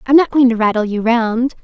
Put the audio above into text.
I'm not going to rattle you round.